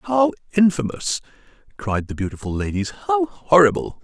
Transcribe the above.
"How infamous!" cried the beautiful ladies. "How horrible!"